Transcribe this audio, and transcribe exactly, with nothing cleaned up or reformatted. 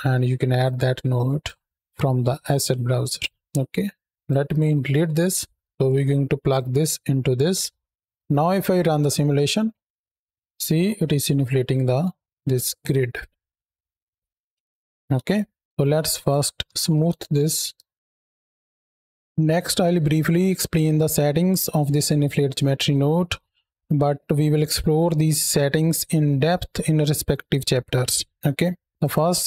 and you can add that node from the asset browser. Okay, let me delete this. So we're going to plug this into this. Now if I run the simulation, see, it is inflating the this grid. Okay, so let's first smooth this. Next, I'll briefly explain the settings of this inflate geometry node, but we will explore these settings in depth in respective chapters. Okay, the first